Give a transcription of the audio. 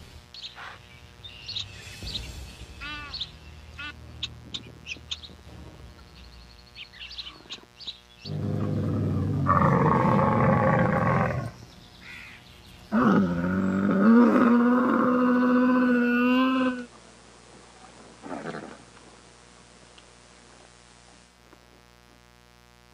(no speech)